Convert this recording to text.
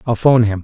I'll phone him.